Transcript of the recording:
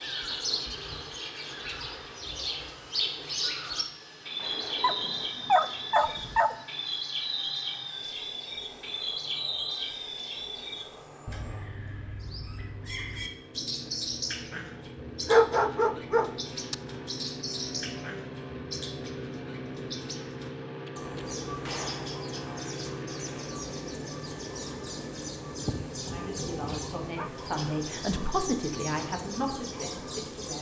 Privacy laws for men Sunday, and positively I have not addressed this to them.